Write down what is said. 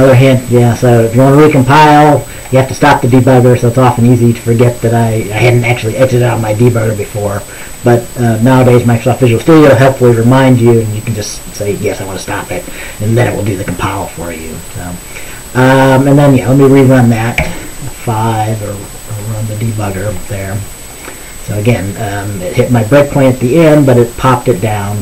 Other hand, yeah, so if you want to recompile, you have to stop the debugger, so it's often easy to forget that I hadn't actually exited out my debugger before. But nowadays, Microsoft Visual Studio helpfully reminds you, and you can just say, yes, I want to stop it, and then it will do the compile for you. So, and then, yeah, let me rerun that 5 or run the debugger there. So again, it hit my breakpoint at the end, but it popped it down.